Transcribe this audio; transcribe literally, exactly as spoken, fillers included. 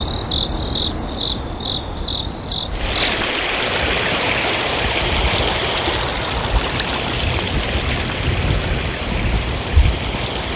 (no speech)